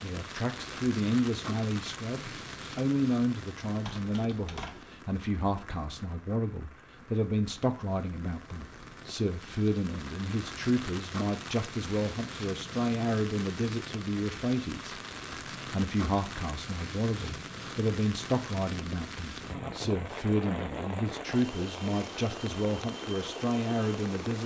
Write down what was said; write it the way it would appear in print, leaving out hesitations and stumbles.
We have tracked through the endless knowledge scrub, only known to the tribes in the neighbourhood and a few half-castes like Warrigal that have been stock riding about them. Sir Ferdinand and his troopers might just as well hunt for a stray Arab in the deserts of the Euphrates, and a few half-castes like Warrigal that have been stock riding about them. Sir Ferdinand and his troopers might just as well hunt for a stray Arab in the deserts